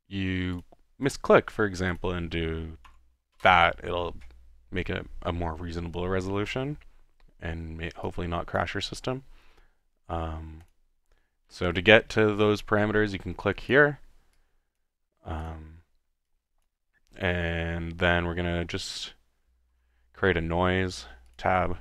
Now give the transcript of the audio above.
you misclick, for example, and do that, it'll make it a more reasonable resolution and hopefully not crash your system. So to get to those parameters, you can click here. And then we're going to just create a noise tab